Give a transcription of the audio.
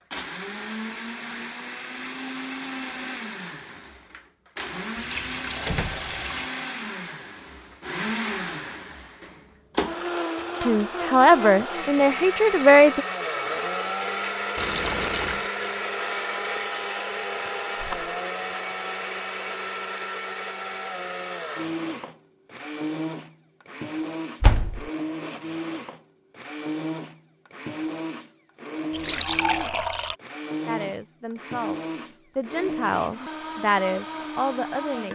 However, in their hatred of various that is, themselves, the Gentiles, that is, all the other nations.